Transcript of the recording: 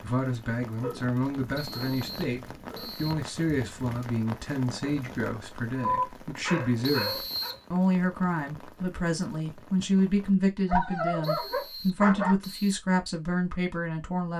Varda's baglets are among the best of any state, the only serious flaw being 10 sage-grouse per day, which should be 0. Only her crime, but presently, when she would be convicted and condemned, confronted with a few scraps of burned paper and a torn letter,